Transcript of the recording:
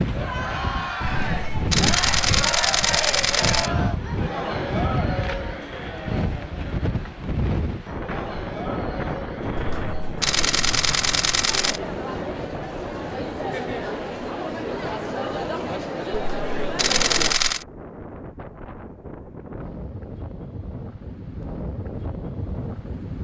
(no speech)